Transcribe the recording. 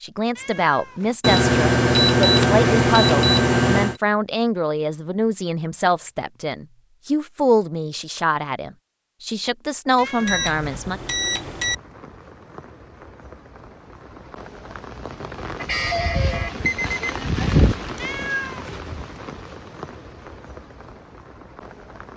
She glanced about, missed Estra, looked slightly puzzled, and then frowned angrily as the Venusian himself stepped in. "You fooled me," she shot at him. She shook the snow from her garments